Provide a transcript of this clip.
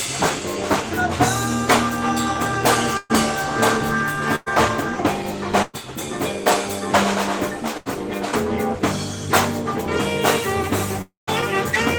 (no speech)